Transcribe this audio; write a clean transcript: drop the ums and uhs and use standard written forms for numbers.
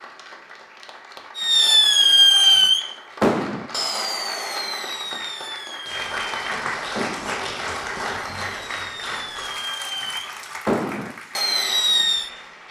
(no speech)